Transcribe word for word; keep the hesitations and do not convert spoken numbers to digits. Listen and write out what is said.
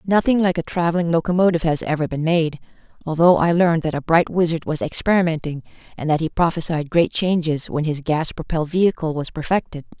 Nothing like a traveling locomotive has ever been made, although I learned that a bright wizard was experimenting and that he prophesied great changes when his gas-propelled vehicle was perfected.